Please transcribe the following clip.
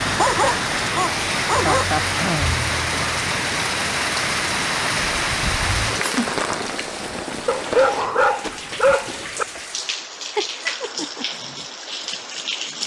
(no speech)